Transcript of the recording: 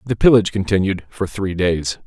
The pillage continued for 3 days.